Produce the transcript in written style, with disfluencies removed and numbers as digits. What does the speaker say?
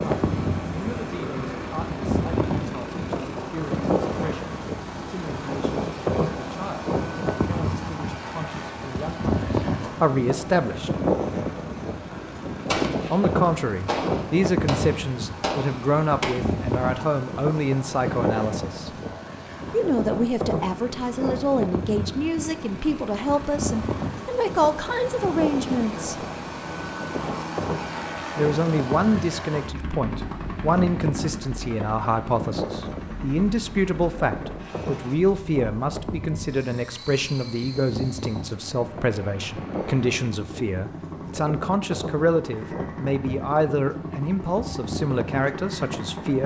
Humility is often slightly taught through experiences of pressure, similar to those received as a child, that cannot distinguish the conscious from the unconscious, are re-established. On the contrary, these are conceptions that have grown up with and are at home only in psychoanalysis. You know that we have to advertise a little and engage music and people to help us and make all kinds of arrangements. There is only one disconnected point, one inconsistency in our hypothesis: the indisputable fact that real fear must be considered an expression of the ego's instincts of self-preservation. Conditions of fear, its unconscious correlative, may be either an impulse of similar character, such as fear